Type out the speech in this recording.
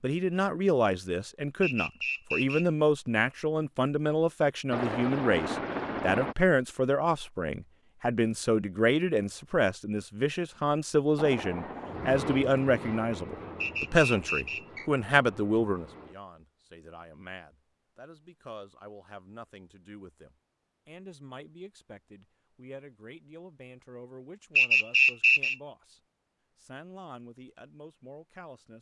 But he did not realize this and could not, for even the most natural and fundamental affection of the human race, that of parents for their offspring, had been so degraded and suppressed in this vicious Han civilization as to be unrecognizable. The peasantry, who inhabit the wilderness beyond, say that I am mad. That is because I will have nothing to do with them. And as might be expected, we had a great deal of banter over which one of us was camp boss. San Lan, with the utmost moral callousness,